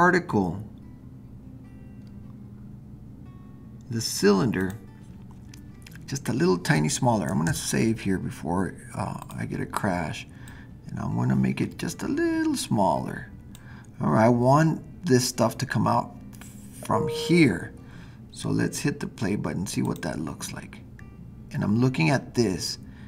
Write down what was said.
particle, the cylinder, just a little tiny smaller. I'm going to save here before I get a crash, and I'm going to make it just a little smaller. All right, I want this stuff to come out from here. So let's hit the play button, see what that looks like. And I'm looking at this,